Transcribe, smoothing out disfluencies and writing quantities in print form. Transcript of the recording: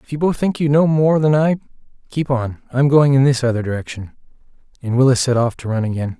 If you both think you know more than I, keep on. I'm going in this other direction." And Willis set off to run again.